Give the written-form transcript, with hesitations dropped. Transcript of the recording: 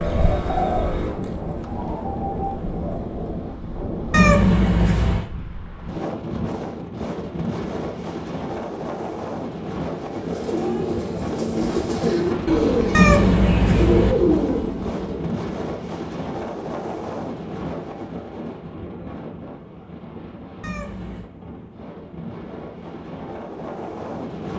(no speech)